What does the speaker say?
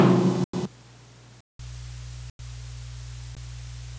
(no speech)